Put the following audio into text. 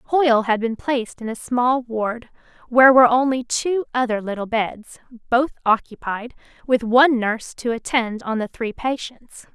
Hoyle had been placed in a small ward where were only 2 other little beds, both occupied, with 1 nurse to attend on the 3 patients.